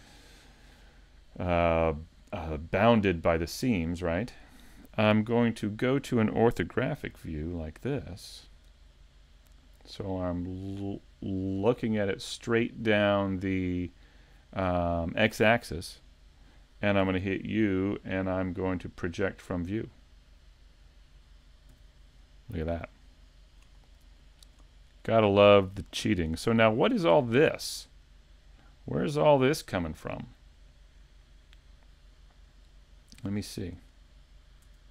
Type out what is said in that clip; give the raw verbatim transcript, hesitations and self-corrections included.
uh, uh, bounded by the seams, right? I'm going to go to an orthographic view like this. So I'm l looking at it straight down the um, x-axis, and I'm going to hit U, and I'm going to project from view. Look at that. Gotta love the cheating. So now what is all this? Where's all this coming from? Let me see.